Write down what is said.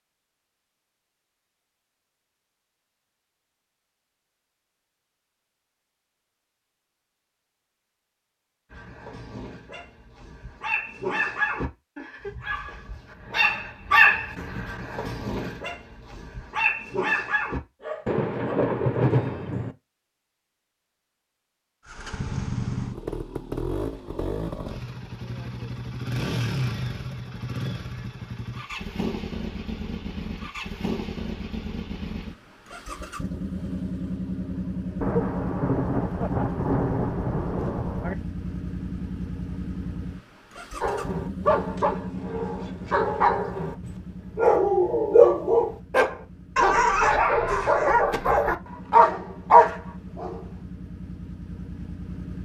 (no speech)